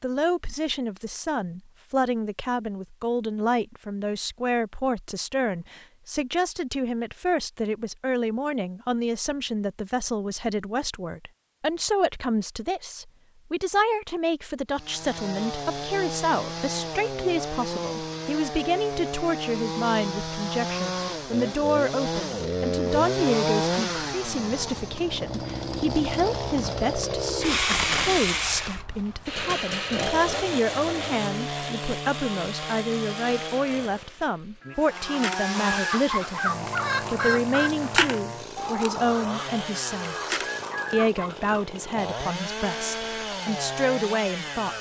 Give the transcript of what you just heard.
The low position of the sun, flooding the cabin with golden light from those square ports astern, suggested to him at first that it was early morning, on the assumption that the vessel was headed westward. "And so it comes to this. We desire to make for the Dutch settlement of Curaçao as straightly as possible." He was beginning to torture his mind with conjecture when the door opened, and to Don Diego's increasing mystification, he beheld his best suit of clothes step into the cabin. And clasping your own hand, you put uppermost either your right or your left thumb. 14 of them mattered little to him, but the remaining 2 were his own and his son's. Diego bowed his head upon his breast, and strode away in thought.